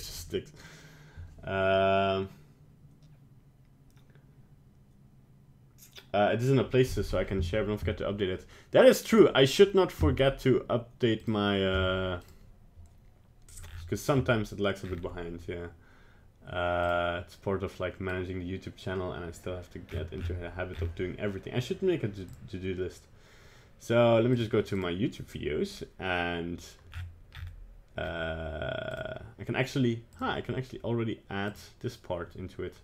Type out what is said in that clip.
statistics. It is in a places so I can share, but don't forget to update it. That is true. I should not forget to update my... because sometimes it lags a bit behind, yeah. It's part of like managing the YouTube channel, and I still have to get into the habit of doing everything. I should make a to-do list. So let me just go to my YouTube videos, and I can actually already add this part into it.